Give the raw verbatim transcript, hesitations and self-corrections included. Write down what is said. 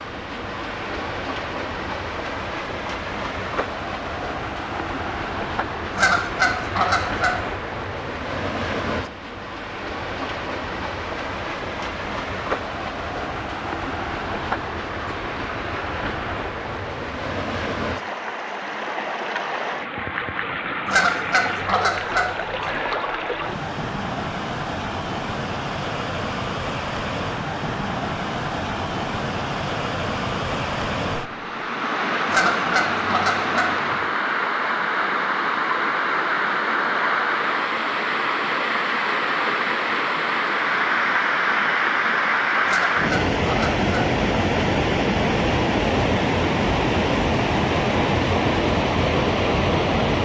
(no speech)